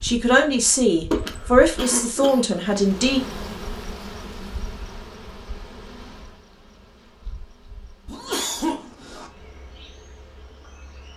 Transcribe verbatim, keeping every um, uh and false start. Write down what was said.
She could only see, for if Mister Thornton had indeed...